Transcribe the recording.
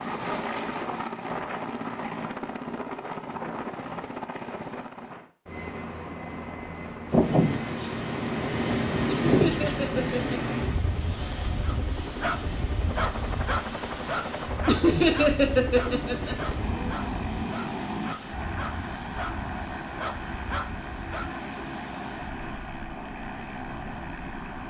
(no speech)